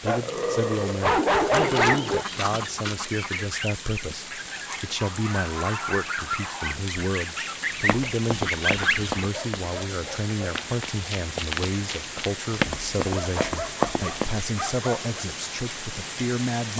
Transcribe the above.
David, said the old man, I believe that God sent us here for just that purpose. It shall be my life work to teach them His word, to lead them into the light of His mercy while we are training their hearts and hands in the ways of culture and civilization. Right, passing several exits choked with a fear-mad